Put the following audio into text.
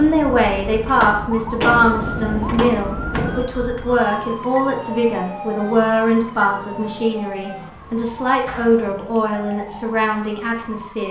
On their way they passed Mr. Barmestone's mill, which was at work in all its vigour with a whir and buzz of machinery and a slight odour of oil in its surrounding atmosphere.